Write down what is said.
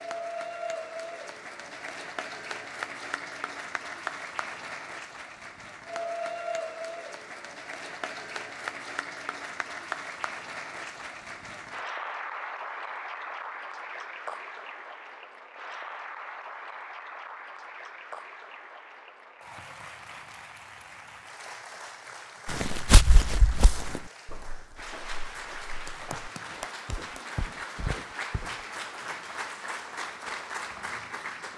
(no speech)